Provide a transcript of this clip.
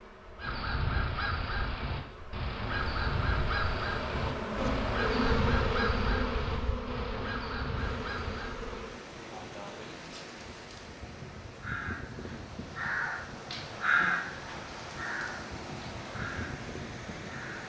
(no speech)